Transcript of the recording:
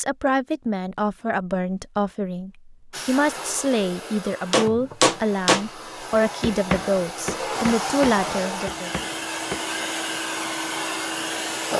a private man offer a burnt offering, he must slay either a bull, a lamb, or a kid of the goats, from the two latter of the herd.